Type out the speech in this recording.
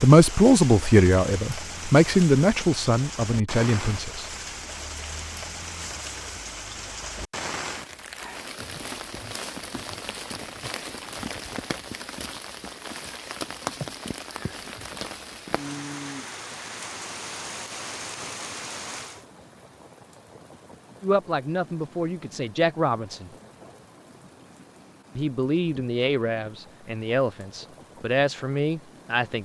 The most plausible theory, however, makes him the natural son of an Italian princess. You up like nothing before you could say Jack Robinson. He believed in the Arabs and the elephants, but as for me, I think